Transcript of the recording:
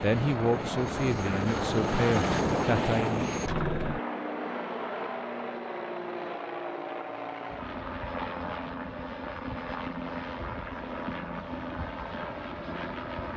Then he walked so feebly and looked so pale that I